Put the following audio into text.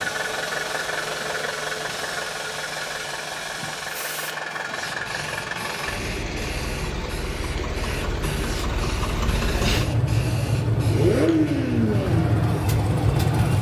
(no speech)